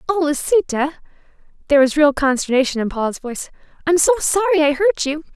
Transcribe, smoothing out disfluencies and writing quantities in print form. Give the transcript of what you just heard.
Oh, Lucita. There was real consternation in Paula's voice. I'm so sorry I hurt you.